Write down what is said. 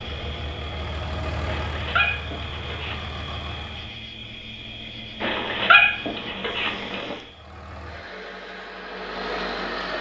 (no speech)